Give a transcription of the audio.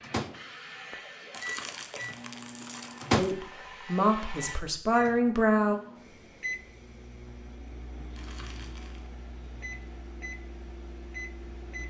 Mop his perspiring brow.